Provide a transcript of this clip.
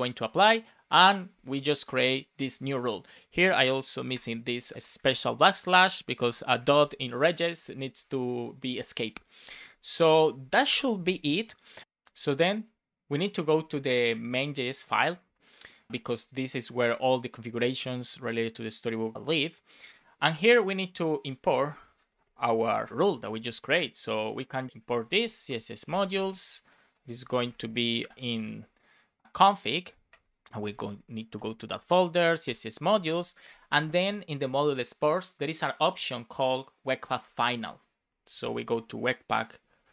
going to apply, and we just create this new rule. Here I also missing this special backslash because a dot in regex needs to be escape. So that should be it. So then we need to go to the main.js file because this is where all the configurations related to the storybook live. And here we need to import our rule that we just created. So we can import this CSS modules. This is going to be in config. And we need to go to that folder, CSS modules. And then in the module exports, there is an option called Webpack Final. So we go to Webpack